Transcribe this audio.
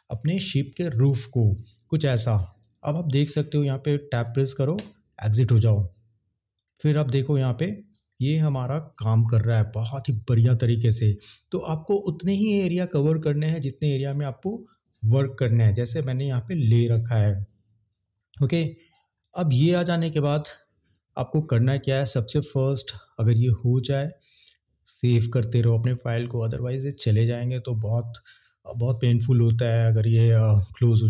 अपने शिप के रूफ को, कुछ ऐसा। अब आप देख सकते हो यहाँ पे टैब प्रेस करो, एग्जिट हो जाओ। फिर आप देखो यहाँ पे ये हमारा काम कर रहा है बहुत ही बढ़िया तरीके से। तो आपको उतने ही एरिया कवर करने हैं जितने एरिया में आपको वर्क करना है, जैसे मैंने यहाँ पे ले रखा है। ओके, अब ये आ जाने के बाद आपको करना क्या है, सबसे फर्स्ट अगर ये हो जाए सेव करते रहो अपने फाइल को, अदरवाइज ये चले जाएंगे तो बहुत पेनफुल होता है अगर ये क्लोज हो